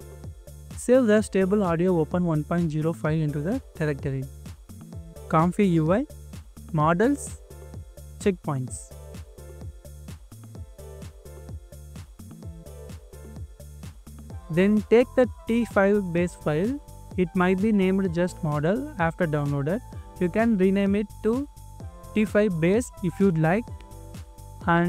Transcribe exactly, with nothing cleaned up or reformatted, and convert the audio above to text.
Save the stable audio open one point zero file into the directory. Comfy U I, models, checkpoints. Then take the T five base file. It might be named just model after downloaded. You can rename it to T five base if you'd like, and